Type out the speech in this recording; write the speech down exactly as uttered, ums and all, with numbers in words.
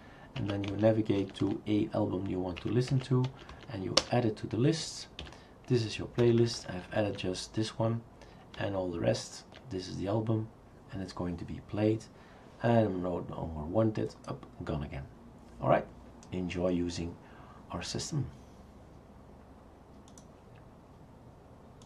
and then you navigate to a album you want to listen to, and you add it to the list. This is your playlist. I've added just this one and all the rest. This is the album, and it's going to be played, and no longer wanted, up, gone again. Alright, enjoy using our system.